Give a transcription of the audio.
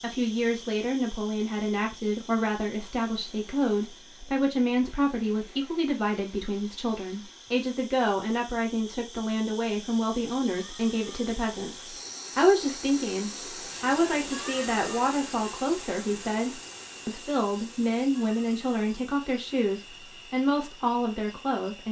A few years later, Napoleon had enacted, or rather established, a code by which a man's property was equally divided between his children. Ages ago, an uprising took the land away from wealthy owners and gave it to the peasants. I was just thinking, I would like to see that waterfall closer, he said. It was filled, men, women, and children take off their shoes and most all of their clothes